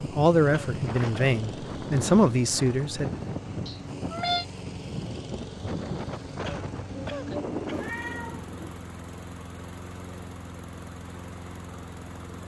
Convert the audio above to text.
All their effort had been in vain, and some of these suitors had...